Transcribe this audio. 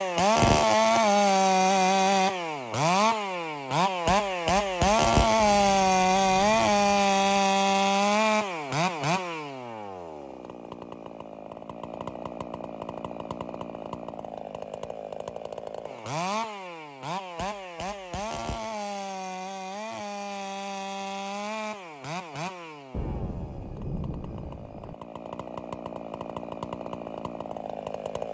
(no speech)